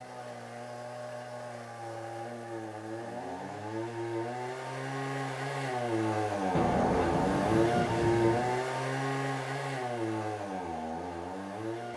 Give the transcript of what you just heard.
(no speech)